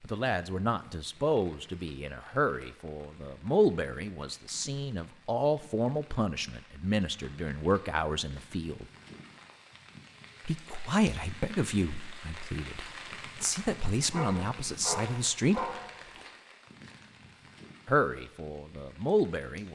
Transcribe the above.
The lads were not disposed to be in a hurry, for the mulberry was the scene of all formal punishment administered during work hours in the field. "Be quiet, I beg of you," I pleaded. "See that policeman on the opposite side of the street?" Hurry, for the mulberry